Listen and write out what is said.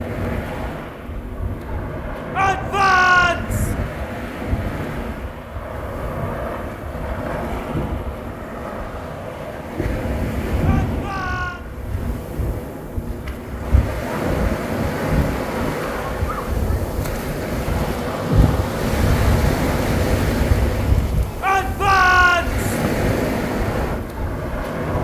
(no speech)